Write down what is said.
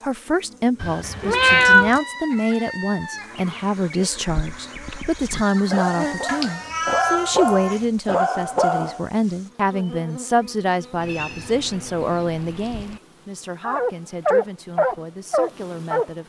Her first impulse was to denounce the maid at once and have her discharged, but the time was not opportune, so she waited until the festivities were ended. Having been subsidized by the opposition so early in the game, Mr. Hopkins had driven to employ the circular method of